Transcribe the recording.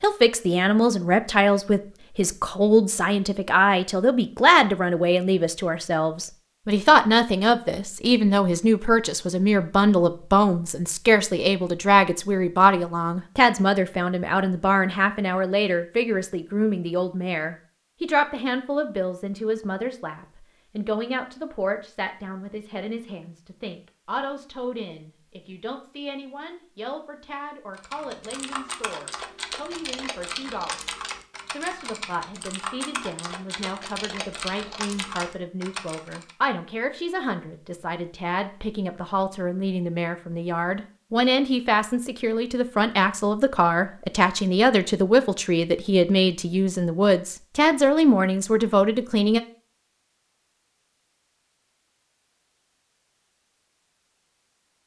He'll fix the animals and reptiles with his cold scientific eye till they'll be glad to run away and leave us to ourselves. But he thought nothing of this, even though his new purchase was a mere bundle of bones and scarcely able to drag its weary body along. Tad's mother found him out in the barn half an hour later, vigorously grooming the old mare. He dropped the handful of bills into his mother's lap, and going out to the porch, sat down with his head in his hands to think. Otto's towed in. If you don't see anyone, yell for Tad or call at Langdon's store. Tow you in for $2. The rest of the plot had been seeded down and was now covered with a bright green carpet of new clover. I don't care if she's 100, decided Tad, picking up the halter and leading the mare from the yard. One end he fastened securely to the front axle of the car, attaching the other to the whiffle tree that he had made to use in the woods. Tad's early mornings were devoted to cleaning up